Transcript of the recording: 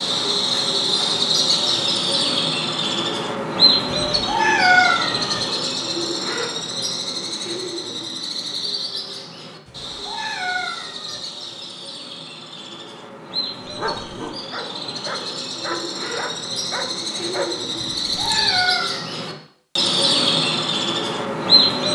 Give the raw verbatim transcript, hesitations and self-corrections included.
(no speech)